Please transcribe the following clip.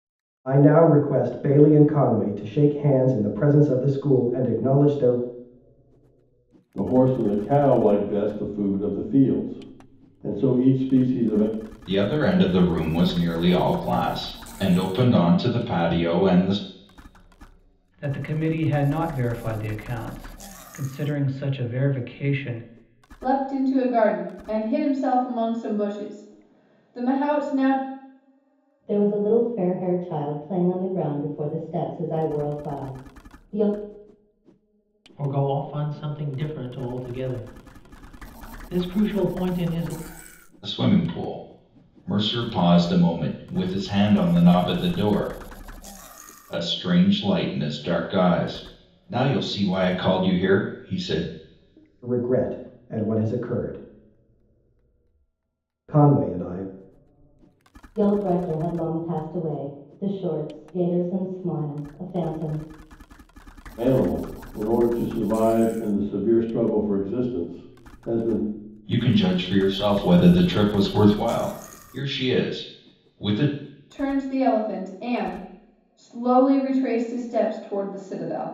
I now request Bailey and Conway to shake hands in the presence of the school and acknowledge their... The horse and the cow like best the food of the fields, and so each species of it... The other end of the room was nearly all glass, and opened onto the patio and the... That the committee had not verified the accounts, considering such a verification... Leapt into a garden, and hid himself among some bushes. The Mahouts now... There was a little fair-haired child playing on the ground before the steps as I whirled by. Or go off on something different altogether. This crucial point in his... The swimming pool. Mercer paused a moment, with his hand on the knob of the door. A strange light in his dark eyes. Now you'll see why I called you here, he said. Regret at what has occurred. Conway and I... The old director had long passed away. The shorts, gaiters, and smile, a phantom. Animal, in order to survive in the severe struggle for existence, has been... You can judge for yourself whether the trip was worthwhile. Here she is, with it... Turned to the elephant and slowly retraced his steps toward the citadel.